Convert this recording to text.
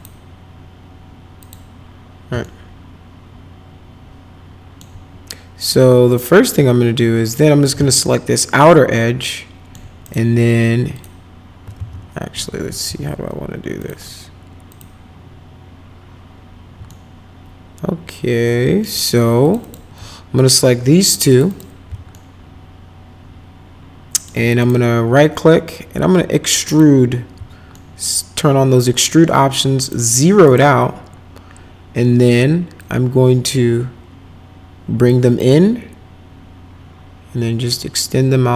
Alright. So the first thing I'm going to do is then I'm just going to select this outer edge, and then actually let's see, how do I want to do this? Okay, so I'm going to select these two, and I'm going to right click, and I'm going to extrude, turn on those extrude options, zero it out, and then I'm going to bring them in and then just extend them out.